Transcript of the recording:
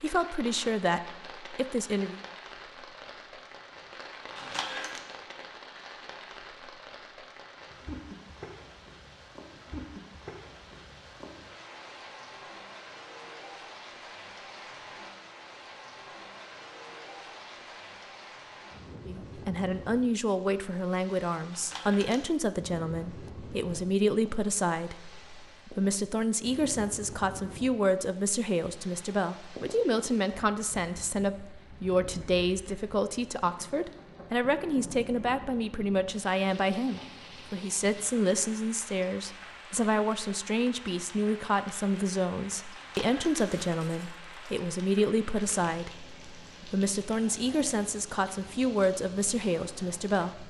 He felt pretty sure that if this interview and had an unusual weight for her languid arms. On the entrance of the gentleman, it was immediately put aside. But Mr. Thornton's eager senses caught some few words of Mr. Hales to Mr. Bell. Would you Milton men condescend to send up your today's difficulty to Oxford? And I reckon he's taken aback by me pretty much as I am by him, for he sits and listens and stares, as if I were some strange beast newly caught in some of the zones. The entrance of the gentleman, it was immediately put aside. But Mr. Thornton's eager senses caught some few words of Mr. Hales to Mr. Bell.